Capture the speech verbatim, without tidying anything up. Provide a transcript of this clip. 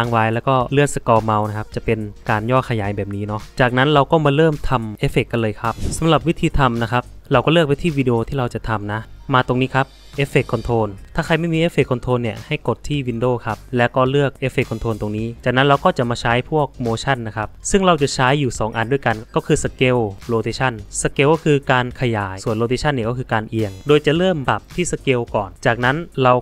ไว้แล้วก็เลื่อนสกอร์เมาส์นะครับจะเป็นการย่อขยายแบบนี้เนาะจากนั้นเราก็มาเริ่มทำเอฟเฟกต์กันเลยครับสำหรับวิธีทำนะครับเราก็เลือกไปที่วิดีโอที่เราจะทำนะมาตรงนี้ครับเอฟเฟกต์คอนโทรลถ้าใครไม่มีเอฟเฟกต์คอนโทรลเนี่ยให้กดที่ Windows ครับแล้วก็เลือกเอฟเฟกต์คอนโทรลตรงนี้จากนั้นเราก็จะมาใช้พวก Motion นะครับซึ่งเราจะใช้อยู่สองอันด้วยกันก็คือ Scale Rotation Scale ก็คือการขยายส่วน Rotation เนี่ยก็คือการเอียงโดยจะเริ่มปรับที่ Scale ก่อนจากนั้นเรา